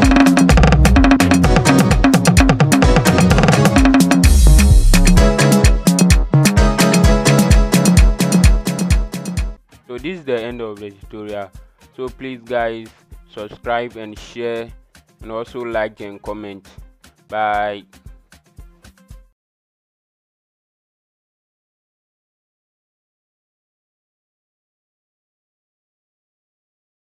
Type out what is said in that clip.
So this is the end of the tutorial. So please guys, subscribe and share, and also like and comment. Bye.